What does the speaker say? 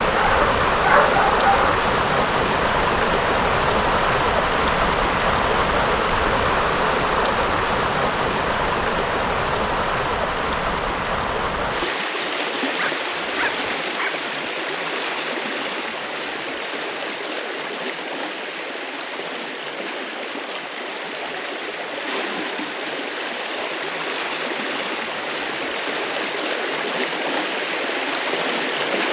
(no speech)